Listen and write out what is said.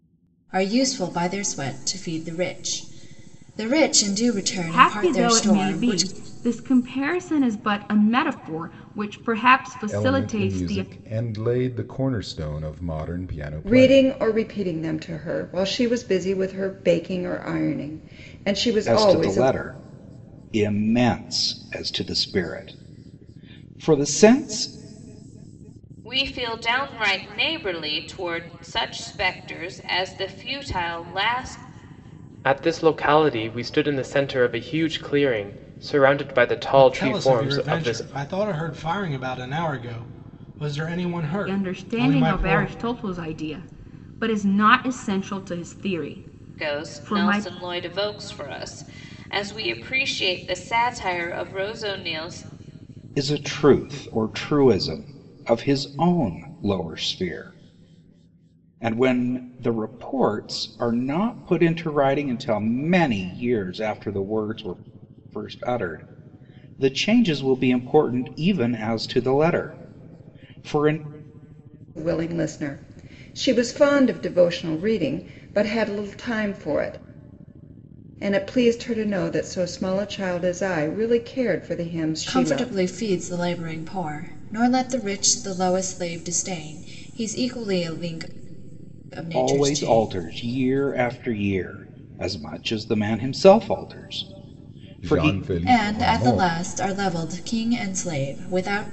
are useful by their sweat to feed the rich. The rich in due return impart their store, which this comparison is but a metaphor which perhaps facilitates and laid the cornerstone of modern piano playing. Reading or repeating them to her while she was busy with her baking or ironing, and she was always to the letter, immense as to the spirit. For the sense, we feel downright neighborly toward such specters as the futile last. At this locality we stood in the center of a huge clearing, surrounded by the tall tree forms of this. I thought I heard firing about an hour ago. Was there anyone hurt? The understanding of Aristotle's idea, but is not essential to his theory. Nelson Lloyd evokes for us, as we appreciate the satire of Rose O'Neill's, is a truth or truism of his own lower sphere. And when the reports are not put into writing until many years after the words were first uttered, the changes will be important even as to the letter. For an willing listener, she was fond of devotional reading, but had little time for it, and it pleased her to know that so small a child as I really cared for the hymns she comfortably loved. Feeds the laboring poor, nor let the rich the lowest slave disdain. He's equally a link of nature's always chain. Alters year after year, as much as the man himself alters. And at the last are leveled king and slave, without